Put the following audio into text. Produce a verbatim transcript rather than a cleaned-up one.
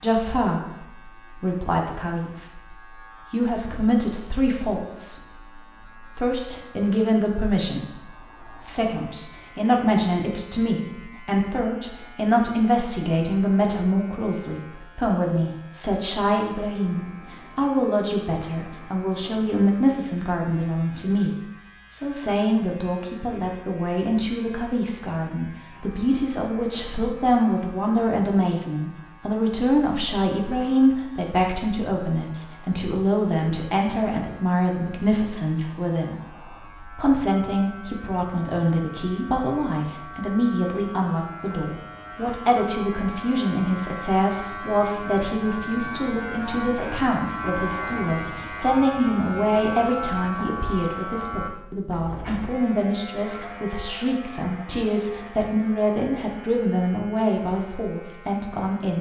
"Ja'afar," replied the Caliph, "you have committed three faults: first, in giving the permission; second, in not mentioning it to me; and third, in not investigating the matter more closely." "Come with me," said Scheih Ibrahim; "I will lodge you better, and will show you a magnificent garden belonging to me." So saying, the doorkeeper led the way into the Caliph's garden, the beauties of which filled them with wonder and amazement. On the return of Scheih Ibrahim, they begged him to open it, and to allow them to enter and admire the magnificence within. Consenting, he brought not only the key, but a light, and immediately unlocked the door. What added to the confusion in his affairs was, that he refused to look into his accounts with his steward, sending him away every time he appeared with his book. The bath, informing their mistress, with shrieks and tears, that Noureddin had driven them away by force, and gone in.